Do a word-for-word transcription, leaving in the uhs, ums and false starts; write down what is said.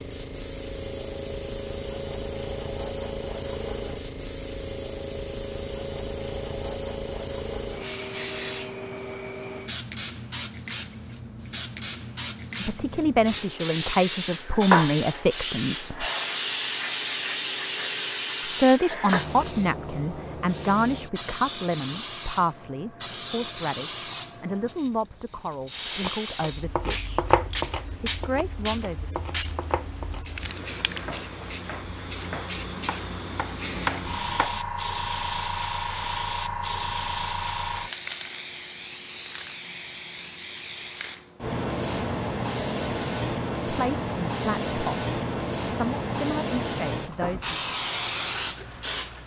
Particularly beneficial in cases of pulmonary affections. Serve it on a hot napkin and garnish with cut lemon, parsley, horseradish and a little lobster coral sprinkled over the fish. It's great rendezvous. Placed in flat pots, somewhat similar in shape to those